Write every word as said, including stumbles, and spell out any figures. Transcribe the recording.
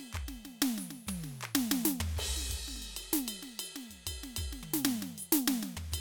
(no speech)